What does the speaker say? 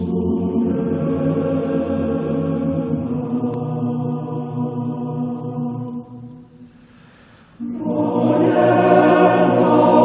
(no speech)